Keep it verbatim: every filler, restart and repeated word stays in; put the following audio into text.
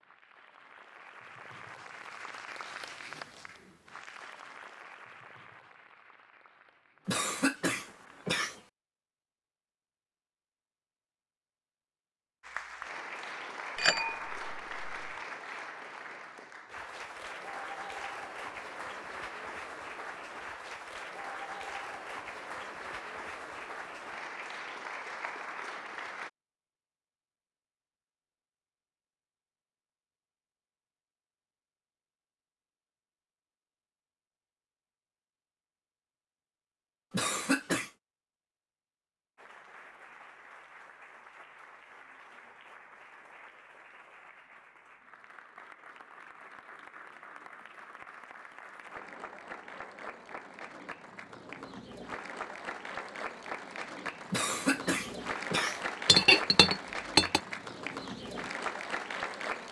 (no speech)